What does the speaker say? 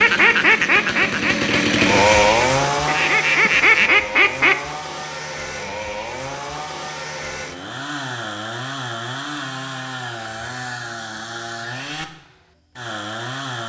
(no speech)